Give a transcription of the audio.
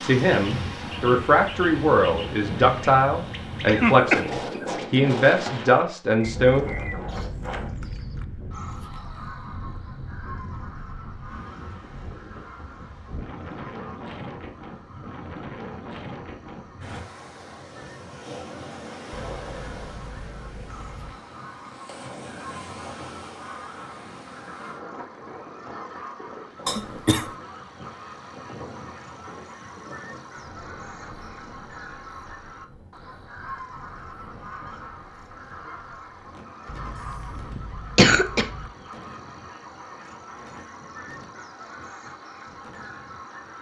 To him, the refractory world is ductile and flexible. He invests dust and stone.